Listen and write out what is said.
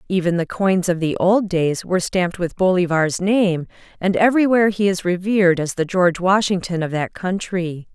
Even the coins of the old days were stamped with Bolivar's name, and everywhere he is revered as the George Washington of that country.